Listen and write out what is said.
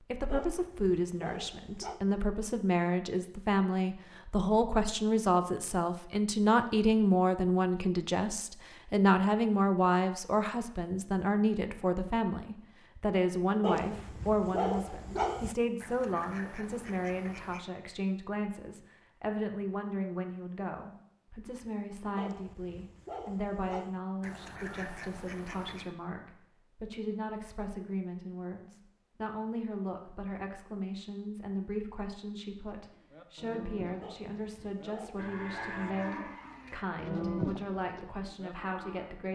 If the purpose of food is nourishment, and the purpose of marriage is the family, the whole question resolves itself into not eating more than one can digest, and not having more wives or husbands than are needed for the family. That is, one wife or one husband. He stayed so long that Princess Mary and Natasha exchanged glances, evidently wondering when he would go. Princess Mary sighed deeply, and thereby acknowledged the justice of Natasha's remark, but she did not express agreement in words. Not only her look, but her exclamations and the brief questions she put showed Pierre that she understood just what he wished to convey. Kind, which are like the question of how to get the greatest